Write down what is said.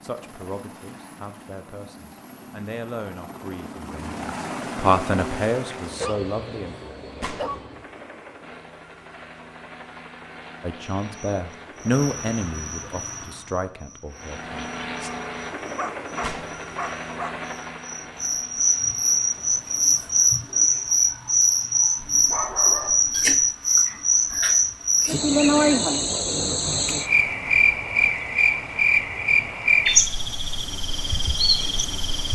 Such prerogatives have their persons, and they alone are free from danger. Parthenopaeus was so lovely and by chance bare, no enemy would offer to strike at or hurt him.